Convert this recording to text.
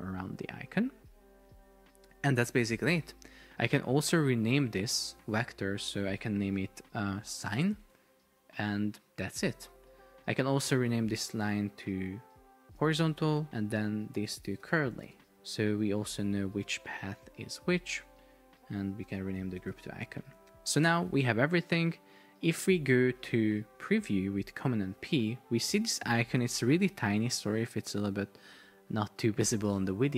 around the icon. And that's basically it. I can also rename this vector, so I can name it sine, and that's it. I can also rename this line to horizontal and then this to curly. So we also know which path is which, and we can rename the group to icon. So now we have everything. If we go to preview with Command and P, we see this icon. It's really tiny. Sorry if it's a little bit not too visible on the video.